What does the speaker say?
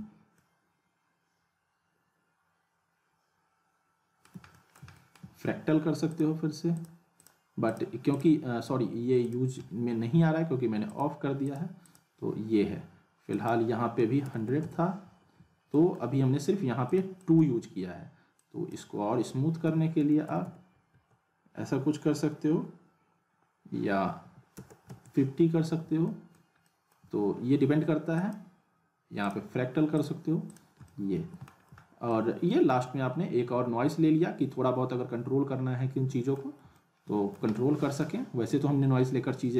Fractal कर सकते हो फिर से, बट क्योंकि सॉरी ये यूज में नहीं आ रहा है क्योंकि मैंने ऑफ कर दिया है, तो ये है। फिलहाल यहाँ पे भी 100 था, तो अभी हमने सिर्फ यहाँ पे 2 यूज किया है। तो इसको और स्मूथ करने के लिए आप ऐसा कुछ कर सकते हो या 50 कर सकते हो, तो ये डिपेंड करता है। यहाँ पे फ्रैक्टल कर सकते हो ये, और ये लास्ट में आपने एक और नॉइस ले लिया कि थोड़ा बहुत अगर कंट्रोल करना है किन चीज़ों को तो कंट्रोल कर सकें। वैसे तो हमने नॉइस लेकर चीज़ें